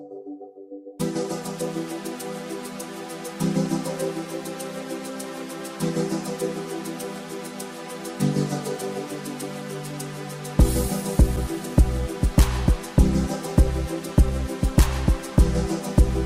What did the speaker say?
(no speech)